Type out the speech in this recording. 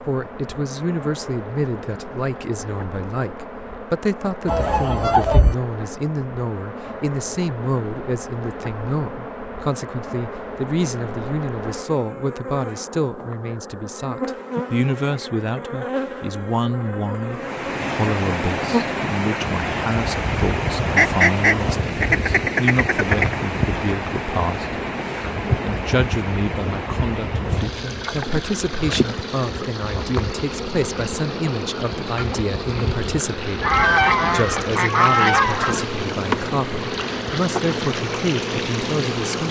For it was universally admitted that like is known by like, but they thought that the form of the thing known is in the knower in the same mode as in the thing known. Consequently, the reason of the union of the soul with the body still remains to be sought. The universe without her is one wide, hollow abyss in which my palace of thoughts can find no resting place. Do not forget the biblical past, and judge of me by my conduct in future. Now participation of an idea takes place by some image of the idea in the participator, just as a matter is participated by a copy. I must therefore conclude that the intelligible species